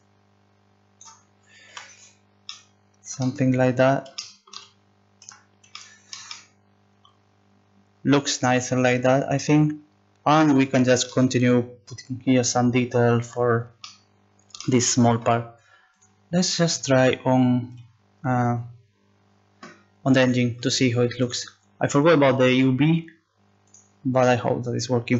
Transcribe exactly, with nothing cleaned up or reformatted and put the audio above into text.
Something like that. Looks nicer like that, I think. And we can just continue putting here some detail for this small part. Let's just try on uh, on the engine to see how it looks. I forgot about the U V, but I hope that it's working